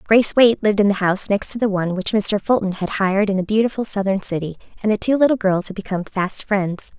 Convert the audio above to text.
Grace Waite lived in the house next to the one which Mr. Fulton had hired in the beautiful southern city, and the two little girls had become fast friends.